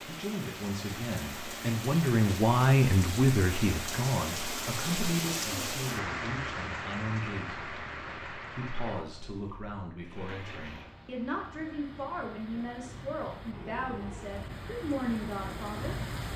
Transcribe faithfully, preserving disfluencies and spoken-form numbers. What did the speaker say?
joined it once again, and wondering why and whither he had gone, accompanied it until the breach an iron gate. He paused to look round before entering. He had not driven far when he met a squirrel. He bowed and said, "Good morning, godfather."